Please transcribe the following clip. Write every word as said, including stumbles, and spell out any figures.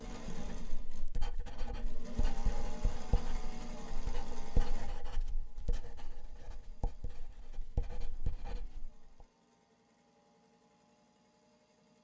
(no speech)